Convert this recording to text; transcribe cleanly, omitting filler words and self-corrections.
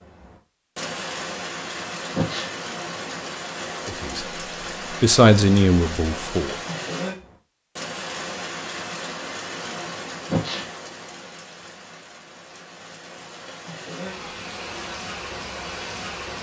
Besides innumerable for.